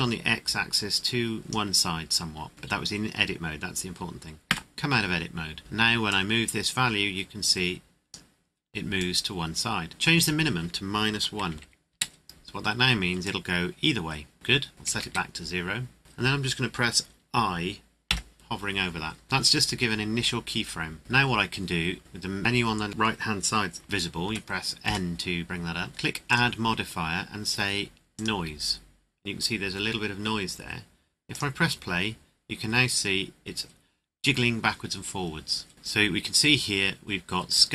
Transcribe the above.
on the x-axis to one side somewhat, but that was in edit mode. That's the important thing. Come out of edit mode. Now when I move this value, you can see it moves to one side. Change the minimum to -1. So what that now means, it'll go either way. Good. I'll set it back to 0. And then I'm just going to press I, hovering over that. That's just to give an initial keyframe. Now what I can do, with the menu on the right hand side visible, you press N to bring that up. Click Add Modifier and say Noise. You can see there's a little bit of noise there. If I press play, you can now see it's jiggling backwards and forwards. So we can see here we've got